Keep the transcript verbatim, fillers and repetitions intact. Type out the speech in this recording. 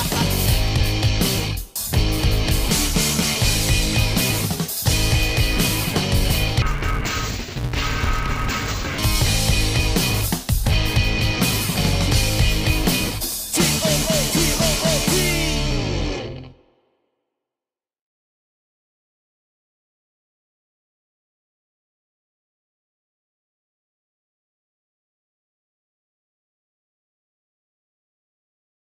(no speech)